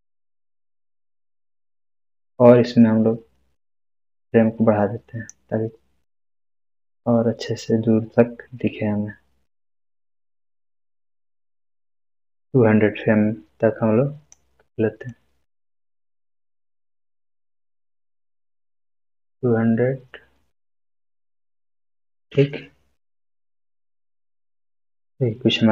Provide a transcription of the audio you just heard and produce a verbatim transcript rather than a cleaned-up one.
और इसमें हम लोग फ्रेम को बढ़ा देते हैं ताकि और अच्छे से दूर तक दिखे हमें। टू हंड्रेड फ्रेम तक हम लोग लेते हैं। टू हंड्रेड ठीक, कुछ